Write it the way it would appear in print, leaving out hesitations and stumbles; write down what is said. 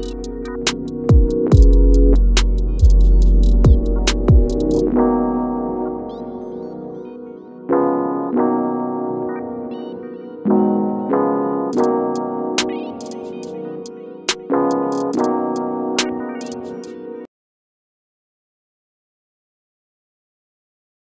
(no speech)